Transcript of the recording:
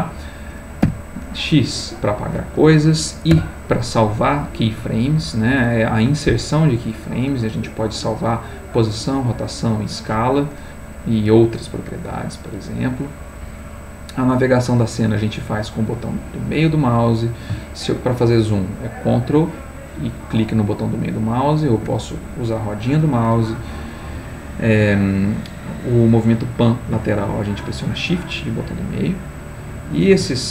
X para apagar coisas, I para salvar keyframes, né? A inserção de keyframes, a gente pode salvar posição, rotação, escala e outras propriedades, por exemplo. A navegação da cena a gente faz com o botão do meio do mouse. Para fazer zoom é Ctrl e clique no botão do meio do mouse. Eu posso usar a rodinha do mouse. O movimento pan lateral a gente pressiona Shift e botão do meio. E esses